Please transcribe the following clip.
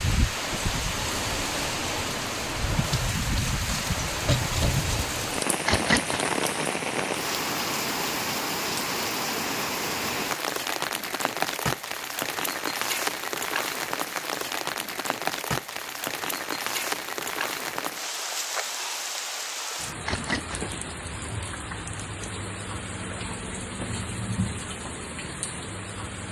(no speech)